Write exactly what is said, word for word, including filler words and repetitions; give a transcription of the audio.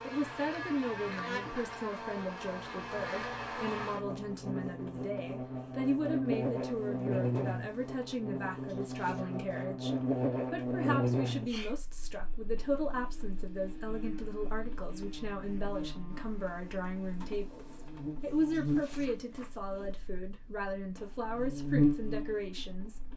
It was said of a nobleman, personal friend of George the Third, and a model gentleman of his day, that he would have made the tour of Europe without ever touching the back of his travelling carriage. But perhaps we should be most struck with the total absence of those elegant little articles which now embellish and encumber our drawing room tables. It was appropriated to solid food, rather than to flowers, fruits, and decorations.